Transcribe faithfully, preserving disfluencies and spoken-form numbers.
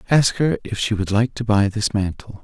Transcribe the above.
Ask her if she would like to buy this mantle.